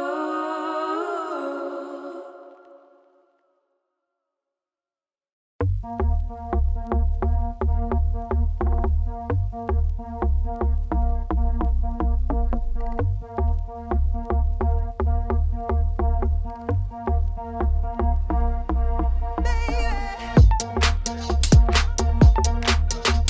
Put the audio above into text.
(no speech)